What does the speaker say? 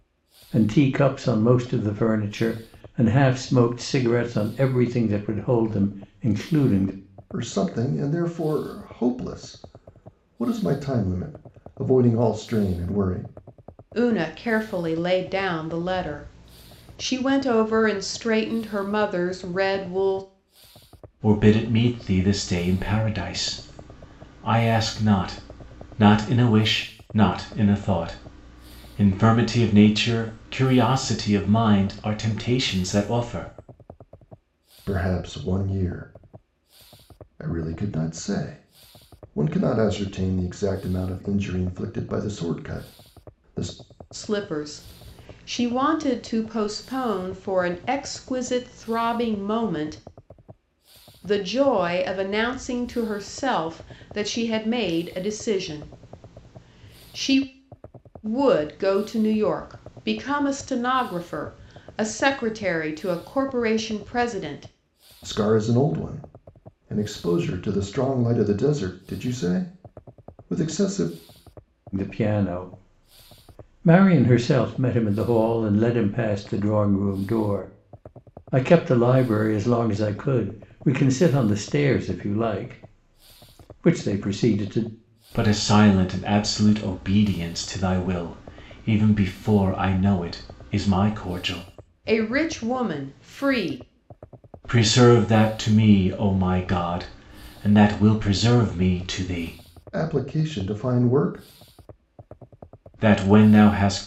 and teacups on most of the furniture, and half-smoked cigarettes on everything that would hold them, including or something, and therefore hopeless. What is my time limit? Avoiding all strain and worry. Una carefully laid down the letter. She went over and straightened her mother's red wool. Or bid it meet thee this day in paradise. I ask not in a wish, not in a thought. Infirmity of nature, curiosity of mind are temptations that offer. Perhaps 1 year. I really could not say. One cannot ascertain the exact amount of injury inflicted by the sword cut. The slippers. She wanted to postpone for an exquisite throbbing moment the joy of announcing to herself that she had made a decision. She would go to New York, become a stenographer, a secretary to a corporation president. Scar is an old one. An exposure to the strong light of the desert, did you say? With excessive... The piano. Marion herself met him in the hall and led him past the drawing-room door. I kept the library as long as I could. We can sit on the stairs if you like. Which they proceeded to... But a silent and absolute obedience to thy will, even before I know it, is my cordial. A rich woman, free. Preserve that to me, O my God, and that will preserve me to thee. Application to find work? That when thou hast